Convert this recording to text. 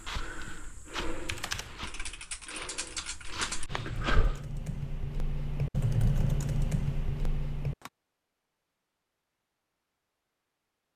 (no speech)